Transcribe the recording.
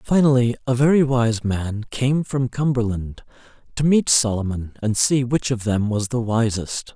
Finally, a very wise man came from Cumberland to meet Solomon and see which of them was the wisest.